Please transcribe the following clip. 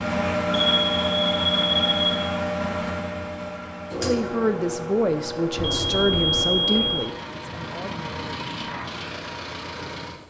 He heard this voice which had stirred him so deeply.